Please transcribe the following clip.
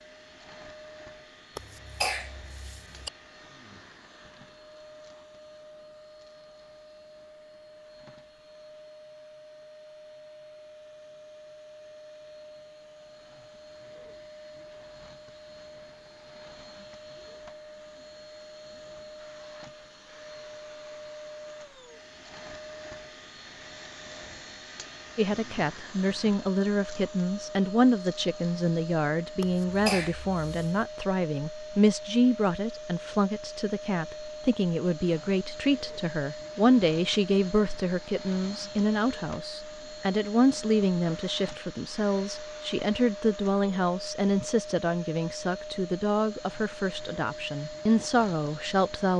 We had a cat nursing a litter of kittens, and one of the chickens in the yard, being rather deformed and not thriving, Miss G brought it and flung it to the cat, thinking it would be a great treat to her. One day she gave birth to her kittens in an outhouse, and at once leaving them to shift for themselves, she entered the dwelling house and insisted on giving suck to the dog of her first adoption. In sorrow shalt thou